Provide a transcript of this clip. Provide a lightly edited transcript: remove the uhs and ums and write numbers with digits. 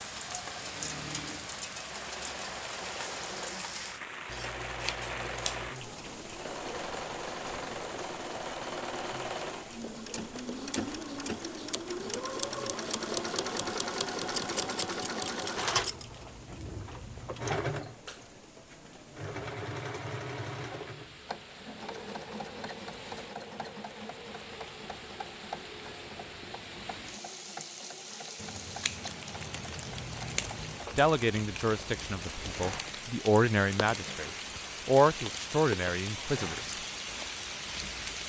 delegating the jurisdiction of the people to the ordinary magistrates, or to extraordinary inquisitors.